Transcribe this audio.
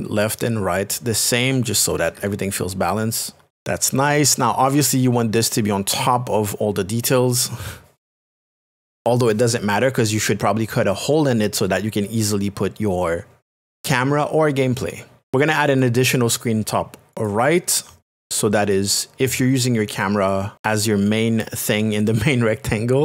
left and right the same, just so that everything feels balanced. That's nice. Now, obviously you want this to be on top of all the details, although it doesn't matter because you should probably cut a hole in it so that you can easily put your camera or gameplay. We're going to add an additional screen top right. So that is, if you're using your camera as your main thing in the main rectangle,